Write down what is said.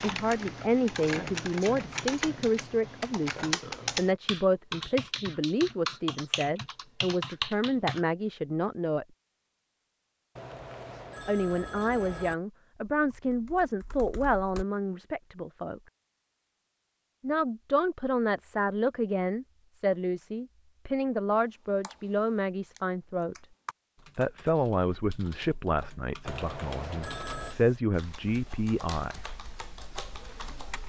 and hardly anything could be more distinctly characteristic of Lucy than that she both implicitly believed what Stephen said and was determined that Maggie should not know it. "Only when I was young a brown skin wasn't thought well on among respectable folk." "Now don't put on that sad look again," said Lucy, pinning the large brooch below Maggie's fine throat. "That fellow I was with in the ship last night," said Buck Mulligan, "says you have GPI."